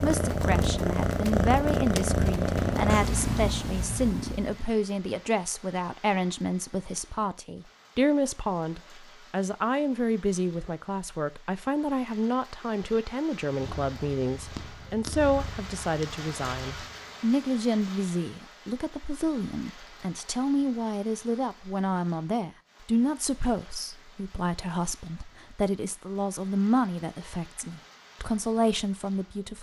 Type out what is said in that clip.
Mr. Gresham had been very indiscreet, and had especially sinned in opposing the address without arrangements with his party. Dear Miss Pond, as I am very busy with my classwork, I find that I have not time to attend the German Club meetings, and so have decided to resign. Negligent vizier, look at the pavilion, and tell me why it is lit up when I am not there. Do not suppose, replied her husband, that it is the loss of the money that affects me. Consolation from the beautiful